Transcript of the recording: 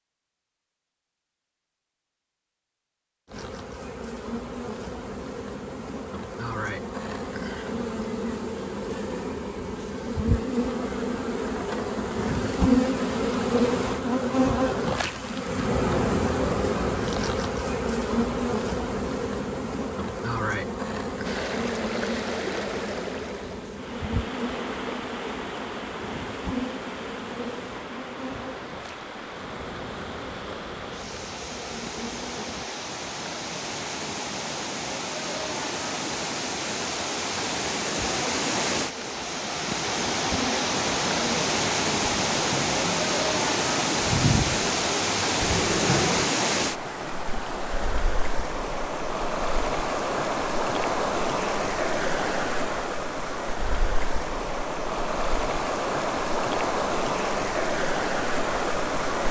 All right. All right.